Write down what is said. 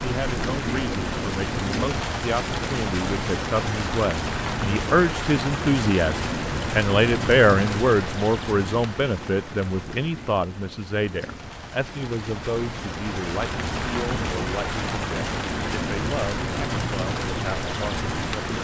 He had his own reasons for making the most of the opportunity which had come his way. He urged his enthusiasm, and laid it bare in words more for his own benefit than with any thought of Mrs. Adair. Ethne was of those who either lightly feel or lightly forget. If they love, half love without talking together,